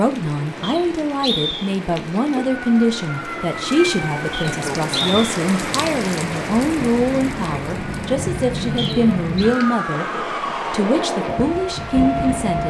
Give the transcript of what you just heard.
Rognon, highly delighted, made but one other condition, that she should have the Princess Graciosa entirely in her own rule and power, just as if she had been her real mother, to which the foolish king consented.